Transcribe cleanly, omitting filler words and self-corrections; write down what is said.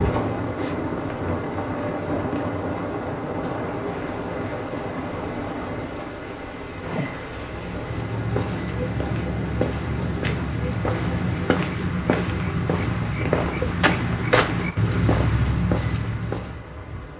(no speech)